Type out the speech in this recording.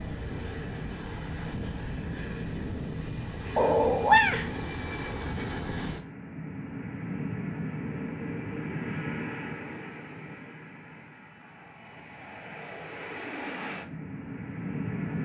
Oh,